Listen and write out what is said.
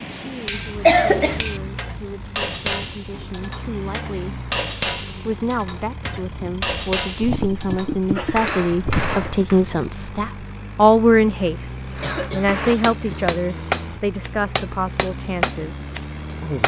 He who had been feared he would take their condition too lightly was now vexed with him for deducing from it the necessity of taking some step. All were in haste, and as they helped each other, they discussed the possible chances.